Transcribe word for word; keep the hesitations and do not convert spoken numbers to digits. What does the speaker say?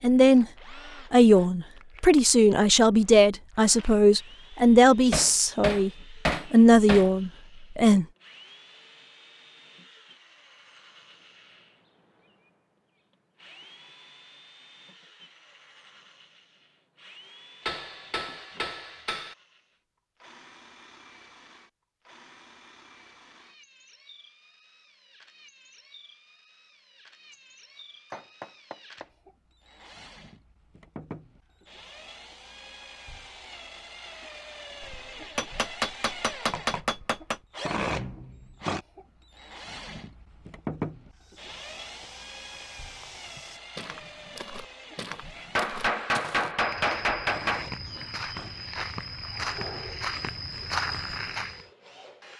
And then a yawn. Pretty soon I shall be dead, I suppose, and there'll be, sorry, another yawn. And